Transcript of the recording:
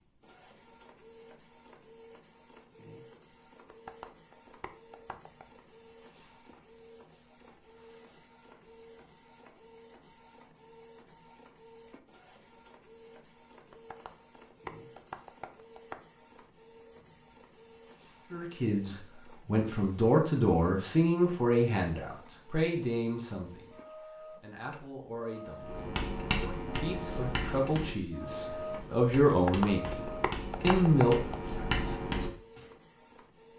Kids went from door to door singing for a handout. Pray dame something, an apple or a dumpling, or a piece of truckle cheese of your own making, in milk.